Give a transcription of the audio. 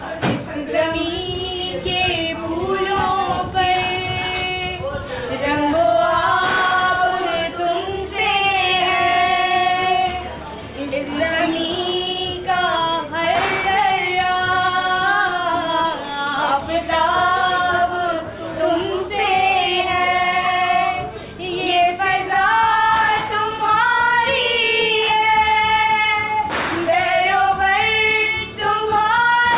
(no speech)